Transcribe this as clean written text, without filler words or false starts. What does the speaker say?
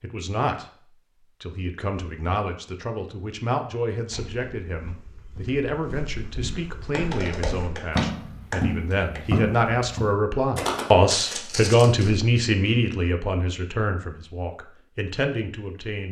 It was not till he had come to acknowledge the trouble to which Mountjoy had subjected him that he had ever ventured to speak plainly of his own passion, and even then he had not asked for a reply. Ross had gone to his niece immediately upon his return from his walk, intending to obtain